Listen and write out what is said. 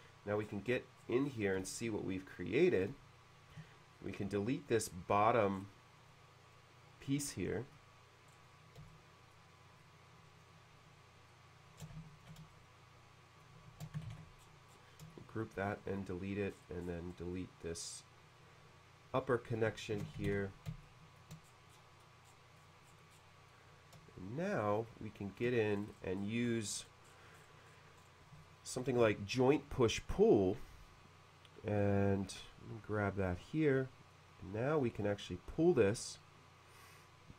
Now we can get in here and see what we've created. We can delete this bottom piece here. Group that and delete it, and then delete this upper connection here. And now we can get in and use something like joint push pull, and grab that here. And now we can actually pull this